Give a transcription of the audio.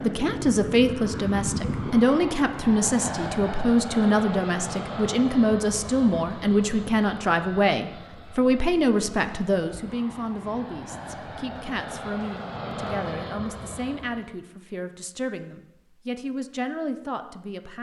The cat is a faithless domestic, and only kept through necessity to oppose to another domestic, which incommodes us still more, and which we cannot drive away. For we pay no respect to those who, being fond of all beasts, keep cats for a meal together in almost the same attitude for fear of disturbing them. Yet he was generally thought to be a